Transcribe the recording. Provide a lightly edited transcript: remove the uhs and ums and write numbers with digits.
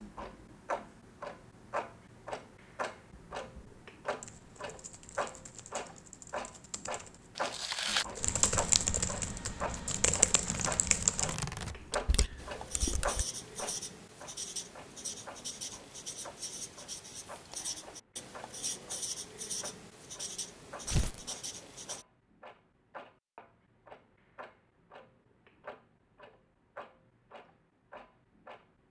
(no speech)